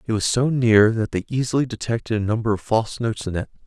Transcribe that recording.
It was so near that they easily detected a number of false notes in it.